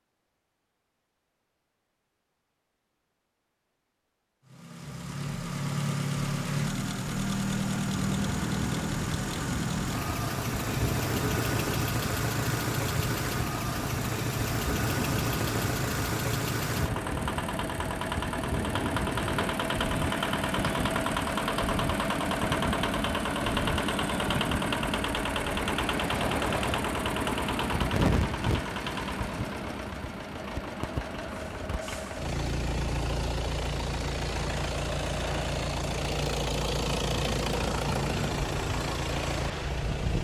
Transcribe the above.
(no speech)